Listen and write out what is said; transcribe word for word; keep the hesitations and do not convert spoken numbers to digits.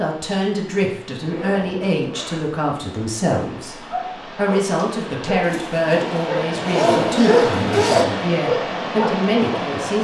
are turned adrift at an early age to look after themselves, a result of the parent bird always rearing two kinds every year, and in many cases